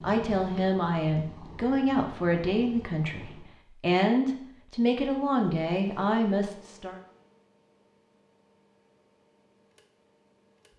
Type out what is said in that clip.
I tell him I am going out for a day in the country, and to make it a long day, I must start.